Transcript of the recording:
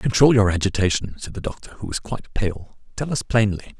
"Control your agitation," said the doctor, who was quite pale. "Tell us plainly,